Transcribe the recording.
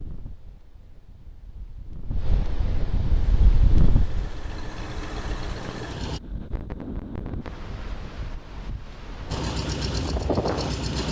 (no speech)